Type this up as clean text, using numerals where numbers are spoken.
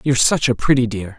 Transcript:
You're such a pretty dear.